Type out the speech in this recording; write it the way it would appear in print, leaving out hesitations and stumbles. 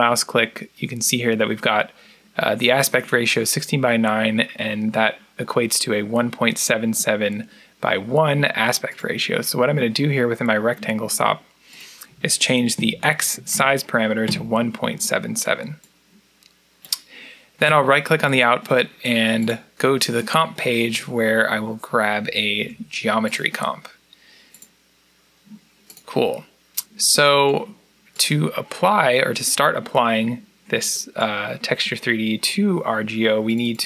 mouse click, you can see here that we've got the aspect ratio 16:9, and that equates to a 1.77:1 aspect ratio. So what I'm going to do here within my rectangle SOP is change the X size parameter to 1.77. Then I'll right click on the output and go to the comp page where I will grab a geometry comp. Cool. So to apply, or to start applying this Texture 3D to our geo, we need